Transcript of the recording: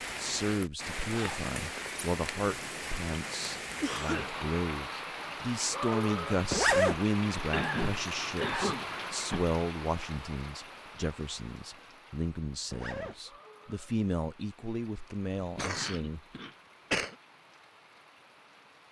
serves to purify, while the heart pants like glows. These stormy gusts and winds rack precious ships, swelled Washingtons, Jeffersons, Lincoln's sails. The female equally with the male I sing.